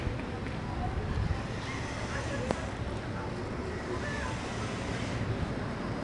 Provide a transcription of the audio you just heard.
(no speech)